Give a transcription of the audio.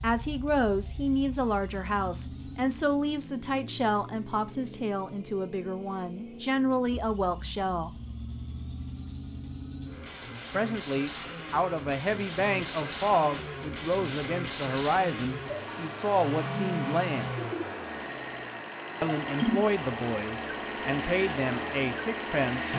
As he grows, he needs a larger house, and so leaves the tight shell and pops his tail into a bigger one, generally a whelk shell. Presently, out of a heavy bank of fog which rose against the horizon, he saw what seemed land. Llewellyn employed the boys and paid them a 6 pence